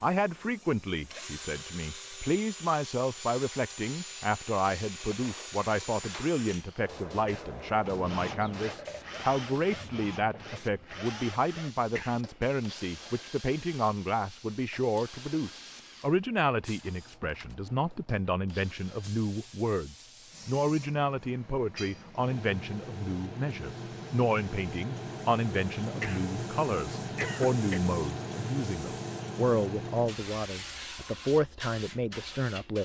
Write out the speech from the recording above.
I had frequently, he said to me, pleased myself by reflecting, after I had produced what I thought a brilliant effect of light and shadow on my canvas, how greatly that effect would be heightened by the transparency which the painting on glass would be sure to produce. Originality in expression does not depend on invention of new words, nor originality in poetry on invention of new measures, nor in painting on invention of new colors, or new modes of using them. Whirl with all the waters. At the 4th time it made the stern uplift.